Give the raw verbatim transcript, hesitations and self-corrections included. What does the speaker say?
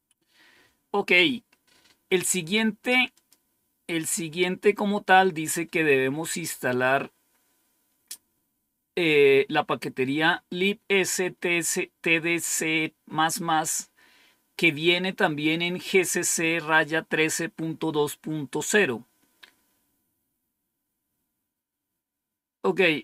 Ok, el siguiente, el siguiente como tal dice que debemos instalar eh, la paquetería libstdc más más, que viene también en G C C raya trece punto dos punto cero. Ok,